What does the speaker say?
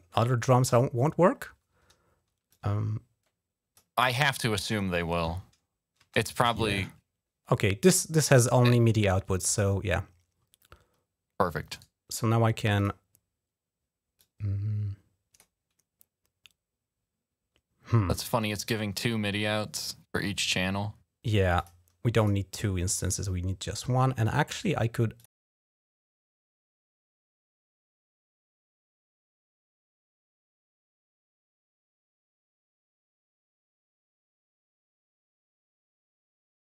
other drums won't work? I have to assume they will. It's probably... Yeah. Okay, this has only MIDI outputs, so yeah. Perfect. So now I can... That's funny, it's giving 2 MIDI outs for each channel. Yeah, we don't need 2 instances, we need just 1. And actually I could...